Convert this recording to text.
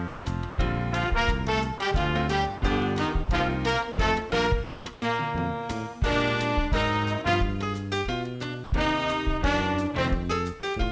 (no speech)